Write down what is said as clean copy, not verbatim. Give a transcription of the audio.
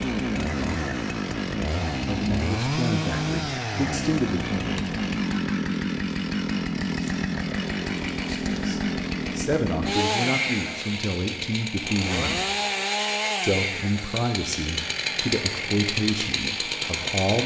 of Niles Fly Factory, extended the company. 7 octaves were not reached until 1851. Self and privacy to the exploitation of all